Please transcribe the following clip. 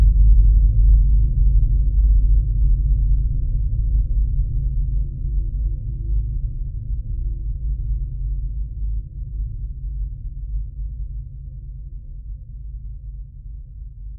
(no speech)